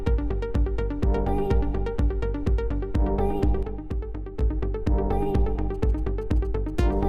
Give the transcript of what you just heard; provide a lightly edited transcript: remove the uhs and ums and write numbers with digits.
(no speech)